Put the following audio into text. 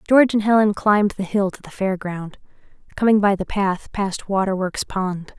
George and Helen climbed the hill to the fairground, coming by the path past Waterworks Pond.